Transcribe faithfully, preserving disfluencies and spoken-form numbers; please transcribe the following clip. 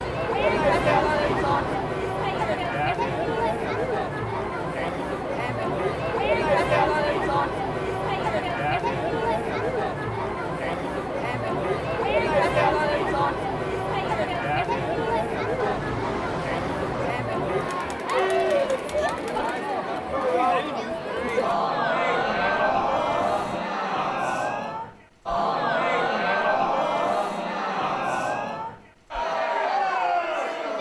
(no speech)